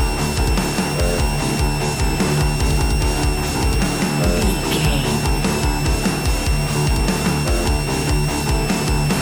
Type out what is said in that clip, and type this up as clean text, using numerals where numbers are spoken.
(no speech)